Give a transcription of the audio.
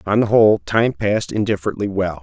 On the whole, time passed indifferently well.